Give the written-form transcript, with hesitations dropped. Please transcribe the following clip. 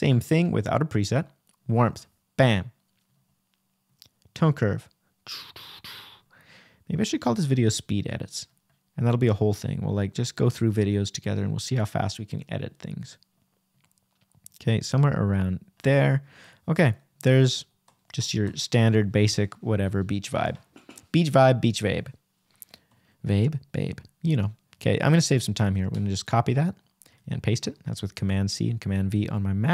Same thing without a preset. Warmth. Bam. Tone curve. Maybe I should call this video speed edits. And that'll be a whole thing. We'll like just go through videos together and we'll see how fast we can edit things. Okay, somewhere around there. Okay, there's just your standard basic whatever beach vibe. Beach vibe, beach vabe. Vabe, babe, you know. Okay, I'm going to save some time here. We're going to just copy that and paste it. That's with Command-C and Command-V on my Mac.